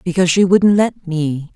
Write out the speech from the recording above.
because she wouldn't let me.